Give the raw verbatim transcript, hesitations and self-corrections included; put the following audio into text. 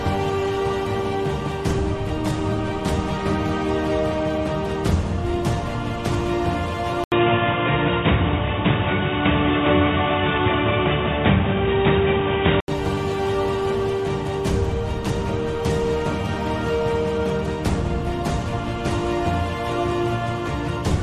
(no speech)